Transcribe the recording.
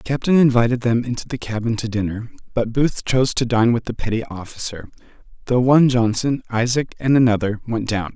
Captain invited them into the cabin to dinner, but Booth chose to dine with the petty officer. Though one Johnson, Isaac, and another went down.